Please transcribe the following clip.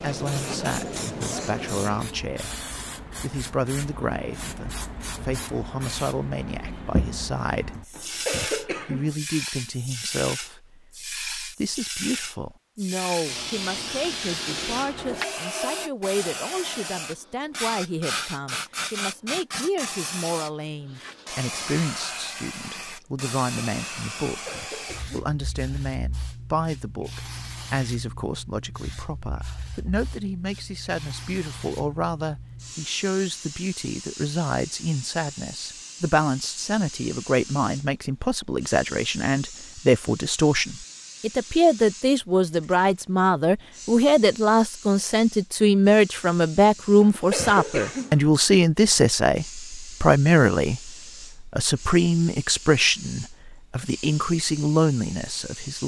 Aslan sat in his spatula armchair, with his brother in the grave, the faithful homicidal maniac by his side. He really did think to himself, "This is beautiful." No, he must take his departure in such a way that all should understand why he had come. He must make clear his moral aim. An experienced student will divine the man from the book, will understand the man by the book, as is of course logically proper. But note that he makes his sadness beautiful, or rather, he shows the beauty that resides in sadness. The balanced sanity of a great mind makes impossible exaggeration and, therefore, distortion. It appeared that this was the bride's mother, who had at last consented to emerge from a back room for supper. And you will see in this essay, primarily, a supreme expression of the increasing loneliness of his